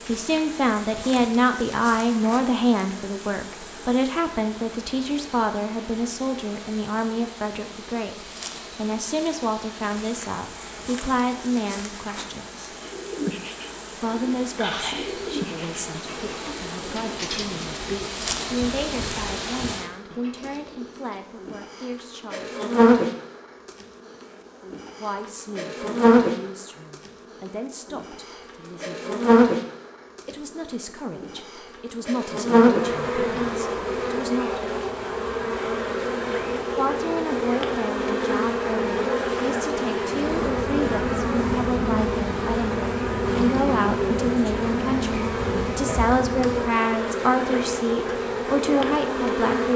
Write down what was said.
He soon found that he had not the eye nor the hand for the work. But it happened that the teacher's father had been a soldier in the army of Frederick the Great, and as soon as Walter found this out, he plied the man with questions. "Father knows best," she always said, "but Papa had private opinion of beasts." The invader tried one round, then turned and fled before a fierce charge began. Old Smith used him, and then stopped to listen further. It was not his courage, it was not his engaging appearance, it was not... Walter and a boy friend named John Irving used to take 2 or 3 books from the public library of Edinburgh and go out into the neighbouring country, to Salisbury Crags, Arthur's Seat, or to a height called Blackberry